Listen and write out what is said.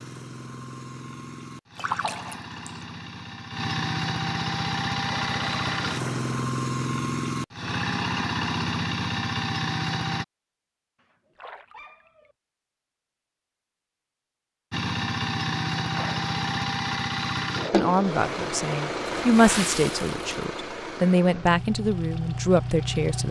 An arm about them, saying, "You mustn't stay till you're chilled." Then they went back into the room and drew up their chairs to